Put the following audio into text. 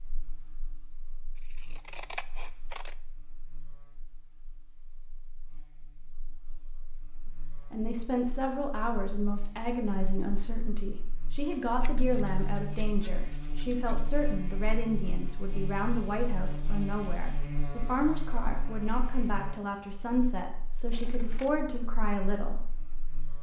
And they spent several hours in most agonizing uncertainty. She had got the deer lamb out of danger. She felt certain the Red Indians would be round the White House or nowhere. The farmer's car would not come back till after sunset, so she could afford to cry a little.